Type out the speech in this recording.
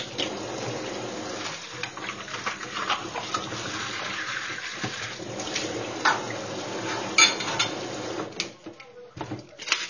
(no speech)